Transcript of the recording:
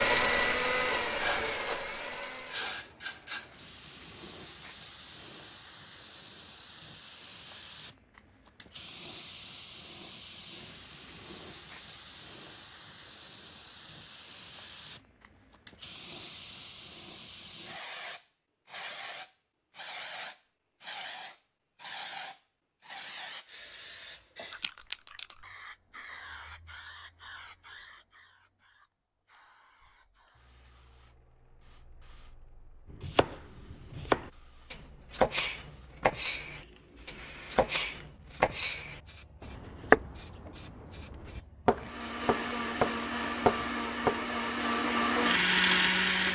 (no speech)